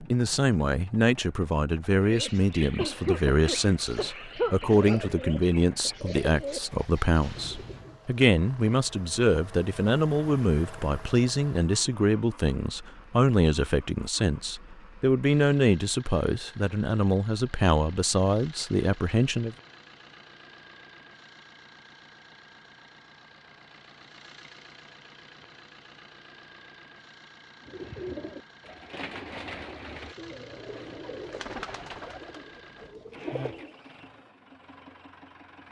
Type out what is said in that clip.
In the same way, nature provided various mediums for the various senses, according to the convenience of the acts of the powers. Again, we must observe that if an animal were moved by pleasing and disagreeable things only as affecting the sense, there would be no need to suppose that an animal has a power besides the apprehension of